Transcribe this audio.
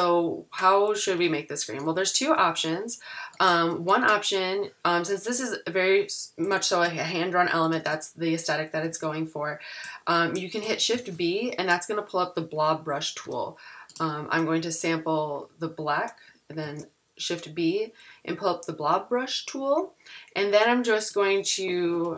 So how should we make this green? Well, there's two options. One option, since this is very much so a hand-drawn element, that's the aesthetic that it's going for, you can hit Shift B, and that's going to pull up the blob brush tool. I'm going to sample the black, and then Shift B, and pull up the blob brush tool. And then I'm just going to